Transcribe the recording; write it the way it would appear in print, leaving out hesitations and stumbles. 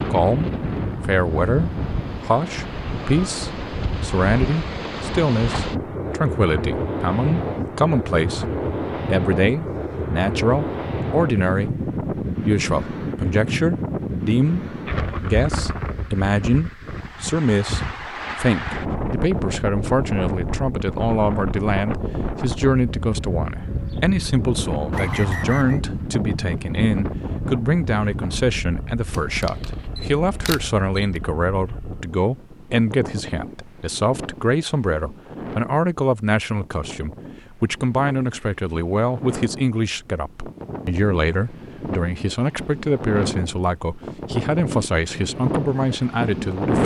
calm, fair weather, hush, peace, serenity, stillness, tranquility, commonplace, everyday, natural, ordinary, usual, conjecture, deem, guess, imagine, surmise, think. The papers had unfortunately trumpeted all over the land his journey to Costaguana. Any simple soul that just yearned to be taken in could bring down a concession at the first shot. He left her suddenly in the corredor to go and get his hat, a soft gray sombrero, an article of national costume, which combined unexpectedly well with his English get-up. A year later, during his unexpected appearance in Sulaco, he had emphasized his uncompromising attitude with